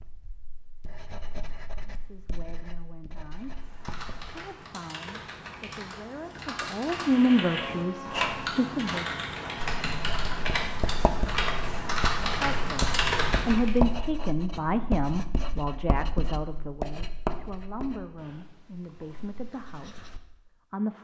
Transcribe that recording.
Mrs. Wagner went on, "I have found that the rarest of all human virtues is the virtue of Harper, and had been taken by him, while Jack was out of the way, to a lumber room in the basement of the house, on the